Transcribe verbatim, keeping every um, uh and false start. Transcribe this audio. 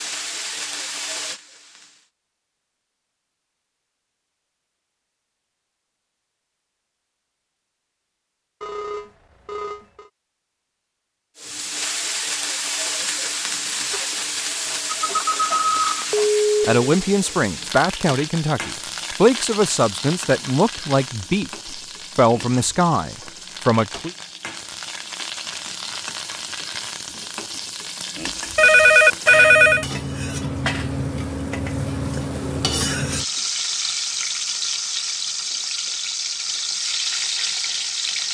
At Olympian Springs, Bath County, Kentucky, flakes of a substance that looked like beef fell from the sky from a cle-